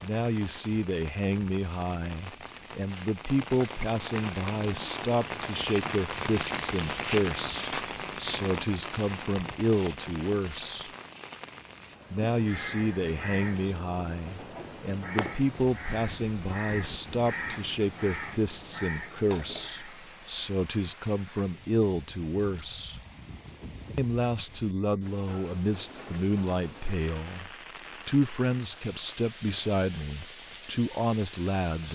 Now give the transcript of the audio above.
Now you see they hang me high, and the people passing by stop to shake their fists and curse, so 'tis come from ill to worse. Now you see they hang me high, and the people passing by stop to shake their fists and curse, so 'tis come from ill to worse. Came last to Ludlow amidst the moonlight pale. 2 friends kept step beside me, 2 honest lads